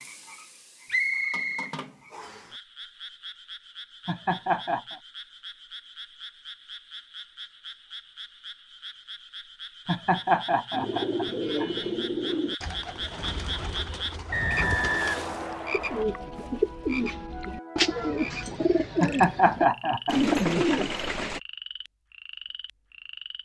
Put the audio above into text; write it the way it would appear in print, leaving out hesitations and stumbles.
(no speech)